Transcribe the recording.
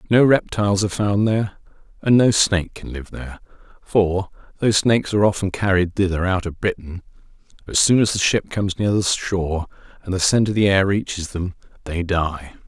No reptiles are found there, and no snake can live there, for, though snakes are often carried thither out of Britain, as soon as the ship comes near the shore and the scent of the air reaches them, they die.